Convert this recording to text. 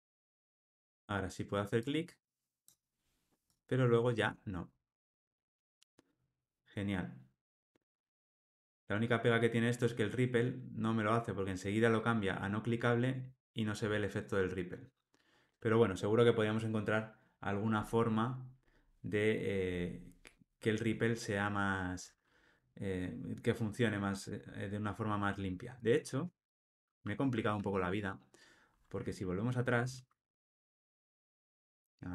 Ahora sí puedo hacer clic, pero luego ya no. Genial. La única pega que tiene esto es que el ripple no me lo hace porque enseguida lo cambia a no clicable y no se ve el efecto del ripple. Pero bueno, seguro que podríamos encontrar alguna forma de que el ripple sea más... que funcione más de una forma más limpia. De hecho, me he complicado un poco la vida porque si volvemos atrás...